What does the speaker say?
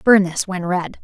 Burn this when red.